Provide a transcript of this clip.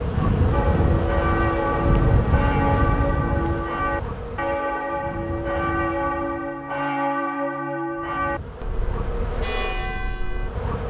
(no speech)